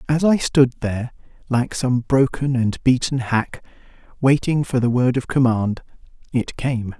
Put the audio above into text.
As I stood there, like some broken and beaten hack, waiting for the word of command, it came.